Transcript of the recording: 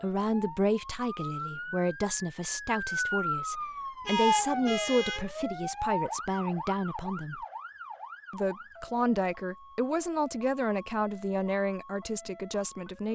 around the brave tiger lily were a dozen of her stoutest warriors, and they suddenly saw the perfidious pirates bearing down upon them. The Klondiker. It wasn't altogether on account of the unerring artistic adjustment of nature.